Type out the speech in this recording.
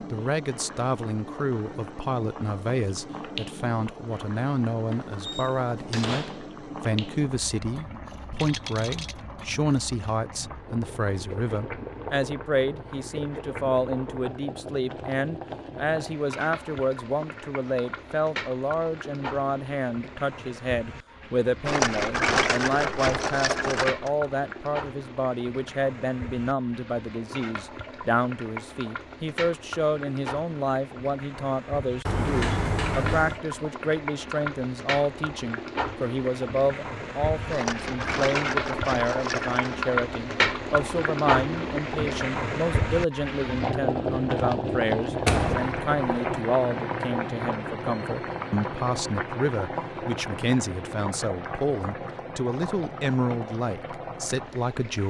The ragged, starveling crew of pilot Narvaez had found what are now known as Burrard Inlet, Vancouver City, Point Grey, Shaughnessy Heights, and the Fraser River. As he prayed, he seemed to fall into a deep sleep and, as he was afterwards wont to relate, felt a large and broad hand touch his head where the pain lay, and likewise passed over all that part of his body which had been benumbed by the disease, down to his feet. He first showed in his own life what he taught others to do, a practice which greatly strengthens all teaching, for he was above all things inflamed with the fire of divine charity, of sober mind and patient, most diligently intent on devout prayers, and kindly to all that came to him for comfort. From Parsnip River, which Mackenzie had found so appalling, to a little emerald lake, set like a jewel